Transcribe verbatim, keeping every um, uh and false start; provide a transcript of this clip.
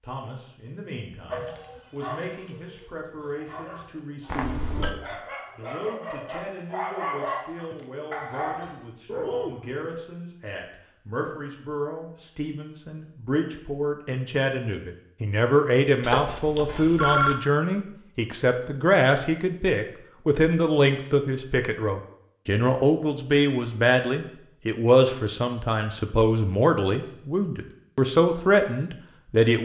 Thomas, in the meantime, was making his preparations to receive Hood. The road to Chattanooga was still well guarded with strong garrisons at Murfreesboro, Stevenson, Bridgeport, and Chattanooga. He never ate a mouthful of food on the journey, except the grass he could pick within the length of his picket rope. General Oglesby was badly, it was for some time supposed mortally, wounded, or so threatened that it